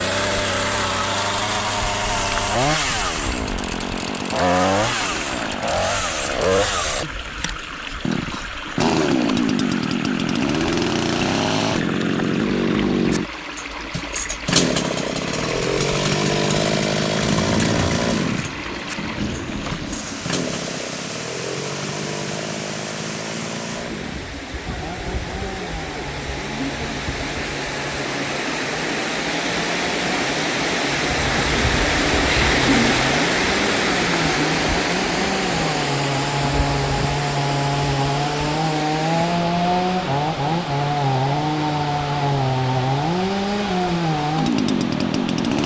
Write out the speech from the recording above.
(no speech)